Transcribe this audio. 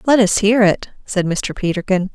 "Let us hear it," said Mr. Peterkin.